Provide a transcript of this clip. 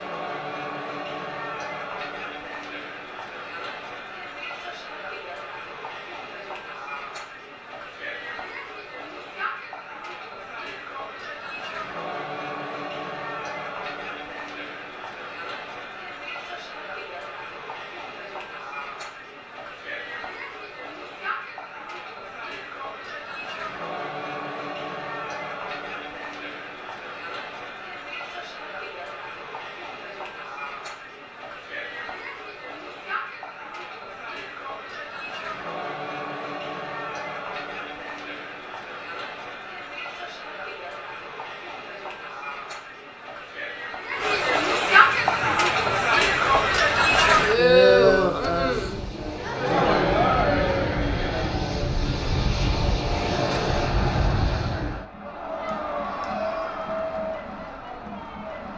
Ew.